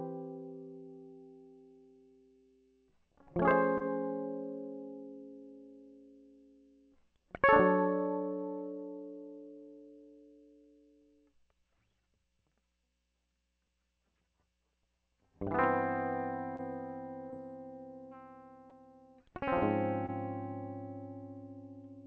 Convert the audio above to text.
(no speech)